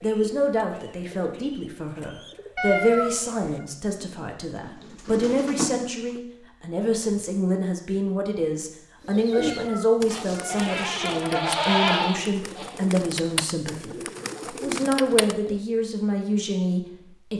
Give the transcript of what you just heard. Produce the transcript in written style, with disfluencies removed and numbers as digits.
There was no doubt that they felt deeply for her. Their very silence testified to that. But in every century, and ever since England has been what it is, an Englishman has always felt somewhat ashamed of his own emotion and of his own sympathy. I was not aware that the years of my Eugenie